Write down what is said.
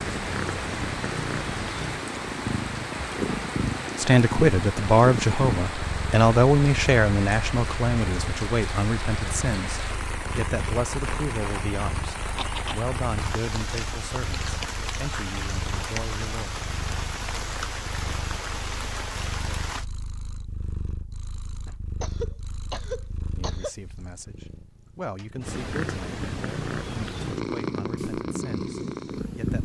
stand acquitted at the bar of Jehovah, and although we may share in the national calamities which await unrepented sins, yet that blessed approval will be ours. Well done, good and faithful servants. Enter you into the joy of your Lord. You received the message. Well, you can sleep good tonight, wait unrepented sins, yet that